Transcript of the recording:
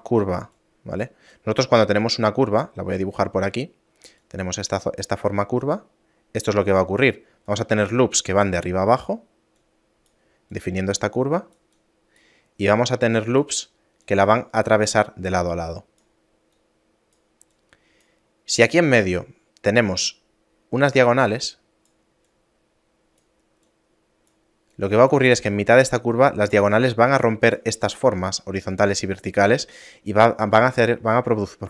curva, ¿vale? Nosotros cuando tenemos una curva, la voy a dibujar por aquí, tenemos esta forma curva, esto es lo que va a ocurrir. Vamos a tener loops que van de arriba a abajo, definiendo esta curva, y vamos a tener loops que la van a atravesar de lado a lado. Si aquí en medio tenemos unas diagonales, lo que va a ocurrir es que en mitad de esta curva las diagonales van a romper estas formas horizontales y verticales y van a